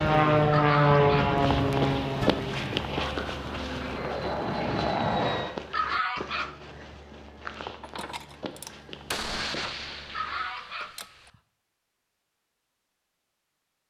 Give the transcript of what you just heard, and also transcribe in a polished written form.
(no speech)